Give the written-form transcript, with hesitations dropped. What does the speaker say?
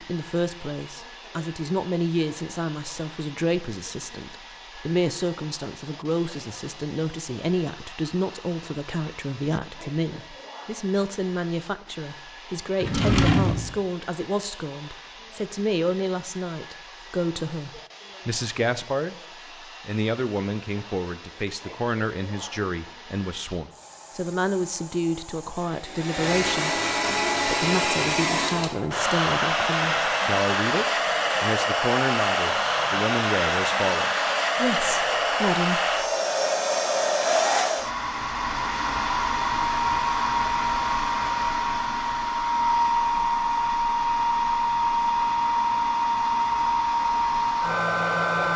In the first place, as it is not many years since I myself was a draper's assistant, the mere circumstance of a grocer's assistant noticing any act does not alter the character of the act to me. This Milton manufacturer, his great tender heart scorned as it was scorned, said to me only last night, "Go to her." Mrs. Gaspard and the other woman came forward to face the coroner and his jury and was sworn. So the manner was subdued to a quiet deliberation, but the matter was even harder and stiller than common. Shall I read it? And as the coroner nodded, the woman read as follows. Yes, madam.